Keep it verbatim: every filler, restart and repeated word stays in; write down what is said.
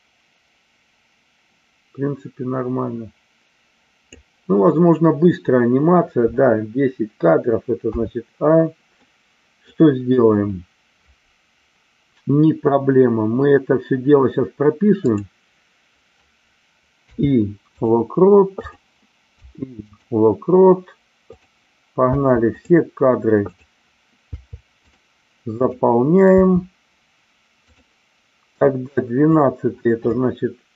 В принципе, нормально. Ну, возможно, быстрая анимация. Да, десять кадров. Это значит А. Что сделаем? Не проблема. Мы это все дело сейчас прописываем. И локрот. И локрот. Погнали, все кадры заполняем. Тогда двенадцать, это значит